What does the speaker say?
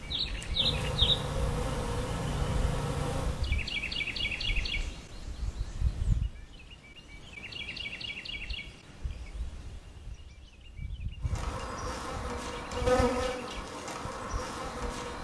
(no speech)